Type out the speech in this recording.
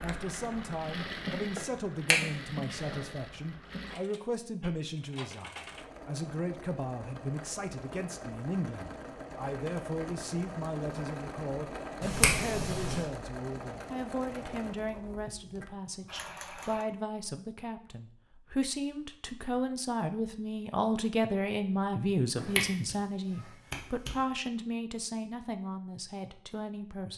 After some time, having settled the gathering to my satisfaction, I requested permission to resign, as a great cabal had been excited against me in England. I therefore received my letters of recall and prepared to return to England. I avoided him during the rest of the passage, by advice of the captain, who seemed to coincide with me altogether in my views of his insanity, but cautioned me to say nothing on this head to any person.